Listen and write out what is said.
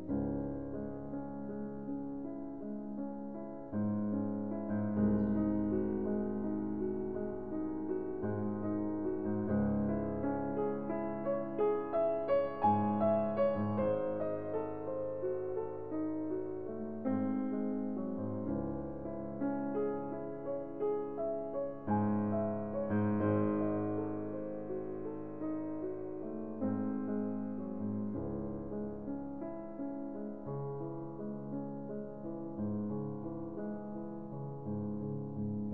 (no speech)